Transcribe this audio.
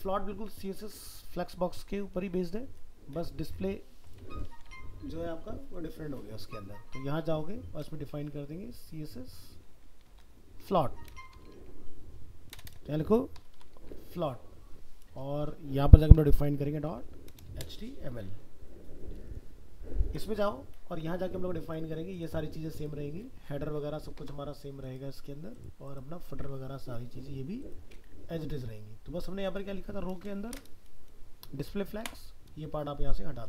Plot बिल्कुल CSS flexbox के ऊपर ही बेस्ड है, बस डिस्प्ले जो है आपका वो डिफरेंट हो गया उसके अंदर। तो यहाँ जाओगे और इसमें डिफाइन कर देंगे CSS फ्लॉट, क्या लिखो फ्लॉट, और यहाँ पर जाकर हम लोग डिफाइन करेंगे .html। इसमें जाओ और यहाँ जाके हम लोग डिफाइन करेंगे, ये सारी चीज़ें सेम रहेंगी, हेडर वगैरह सब कुछ हमारा सेम रहेगा इसके अंदर, और अपना फुटर वगैरह सारी चीज़ें ये भी एज इट इज़ रहेंगी। तो बस हमने यहाँ पर क्या लिखा था रो के अंदर डिस्प्ले फ्लैग्स, ये पार्ट आप यहाँ से हटा